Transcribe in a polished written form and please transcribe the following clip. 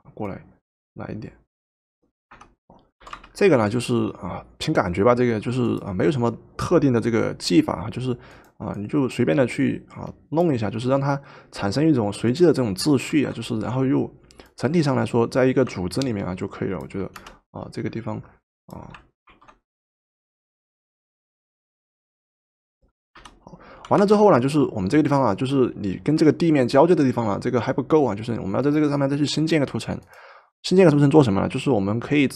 过来一点。这个呢就是凭感觉吧，这个就是没有什么特定的这个技法，就是你就随便的去弄一下，就是让它产生一种随机的这种秩序啊，就是然后又整体上来说，在一个组织里面就可以了。我觉得这个地方完了之后呢，就是我们这个地方就是你跟这个地面交界的地方这个还不够就是我们要在这个上面再去新建一个图层。新建一个图层做什么呢？就是我们可以